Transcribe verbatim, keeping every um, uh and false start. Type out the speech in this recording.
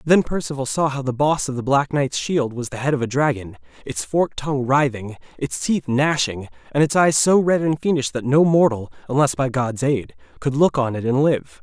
Then Percival saw how the boss of the Black Knight's shield was the head of a dragon, its forked tongue writhing, its teeth gnashing, and its eyes so red and fiendish that no mortal, unless by God's aid, could look on it and live.